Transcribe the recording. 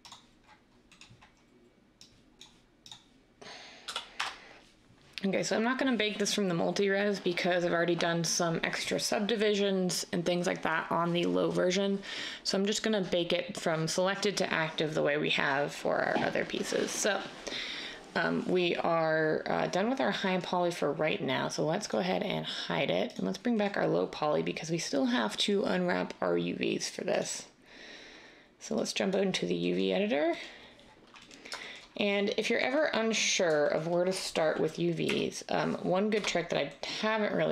Okay, so I'm not going to bake this from the multi-res because I've already done some extra subdivisions and things like that on the low version. So I'm just going to bake it from selected to active the way we have for our other pieces. So we are done with our high poly for right now. So let's go ahead and hide it. And let's bring back our low poly because we still have to unwrap our UVs for this. So let's jump into the UV editor. And if you're ever unsure of where to start with UVs, one good trick that I haven't really